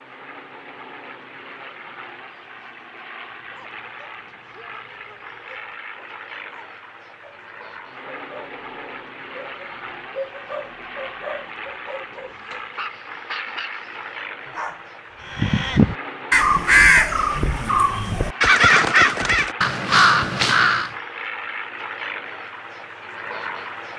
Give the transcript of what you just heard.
(no speech)